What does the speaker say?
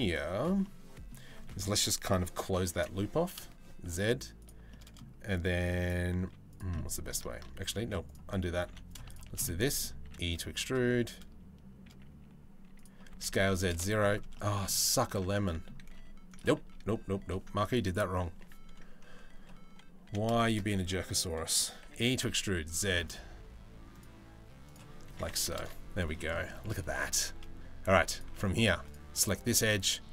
here is let's just kind of close that loop off. Z. And then, what's the best way? Actually, no, undo that. Let's do this. E to extrude. Scale Z 0. Oh, suck a lemon. Nope, nope, nope, nope. Marquis did that wrong. Why are you being a Jerkosaurus? E to extrude. Z. Like so. There we go. Look at that. Alright, from here, select this edge.